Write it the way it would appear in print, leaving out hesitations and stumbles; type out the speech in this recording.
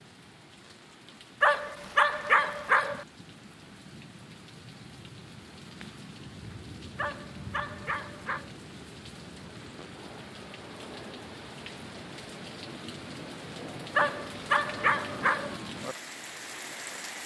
(no speech)